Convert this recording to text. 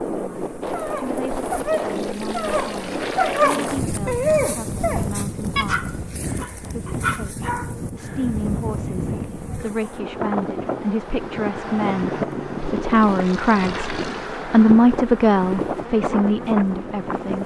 Steaming horses, the rakish bandit and his picturesque men, the towering crags, and the might of a girl facing the end of everything.